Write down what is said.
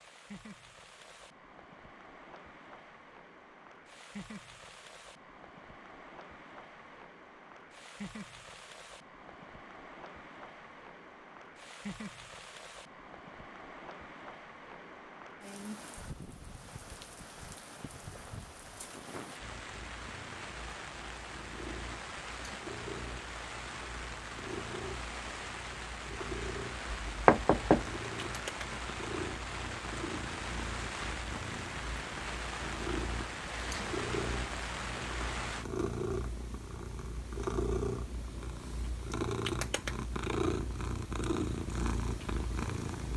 (no speech)